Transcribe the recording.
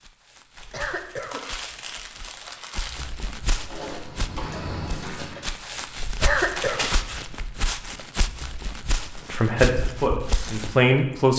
From head to foot, in plain, close